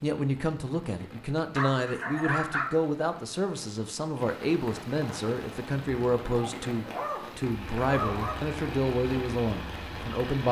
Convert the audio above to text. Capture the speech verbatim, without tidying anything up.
Yet when you come to look at it, you cannot deny that we would have to go without the services of some of our ablest men, sir, if the country were opposed to, to bribery. Senator Dilworthy was alone. An open